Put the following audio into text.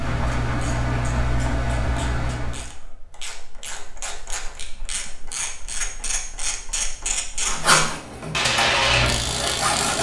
(no speech)